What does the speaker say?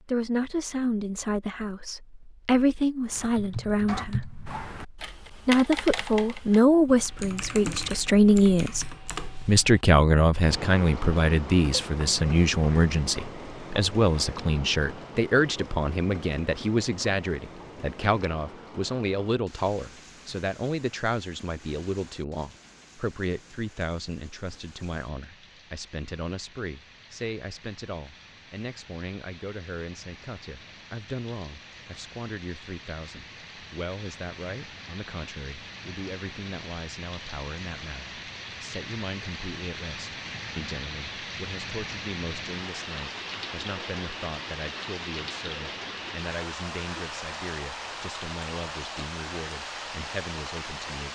There was not a sound inside the house. Everything was silent around her. Neither footfall nor whisperings reached her straining ears. Mr. Kalganov has kindly provided these for this unusual emergency, as well as a clean shirt. They urged upon him again that he was exaggerating, that Kalganov was only a little taller, so that only the trousers might be a little too long. Appropriate 3,000 entrusted to my honor. I spent it on a spree. Say I spent it all. And next morning I go to her and say, Katya, I've done wrong. I've squandered your 3,000. Well, is that right? On the contrary, we'll do everything that lies in our power in that matter. Set your mind completely at rest. Hey, gentlemen, what has tortured me most during this night has not been the thought that I'd killed the old servant, and that I was in danger of Siberia just when my love was being rewarded, and heaven was open to me